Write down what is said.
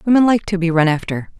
Women like to be run after.